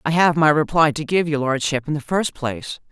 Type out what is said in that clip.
I have my reply to give your lordship in the first place.